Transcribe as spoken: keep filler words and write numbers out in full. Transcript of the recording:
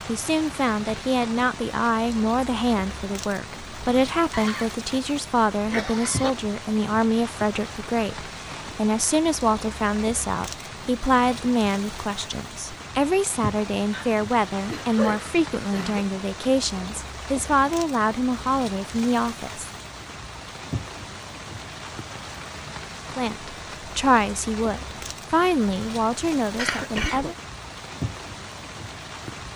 He soon found that he had not the eye nor the hand for the work, but it happened that the teacher's father had been a soldier in the army of Frederick the Great, and as soon as Walter found this out, he plied the man with questions. Every Saturday in fair weather, and more frequently during the vacations, his father allowed him a holiday from the office. Plant, try as he would. Finally, Walter noticed that whenever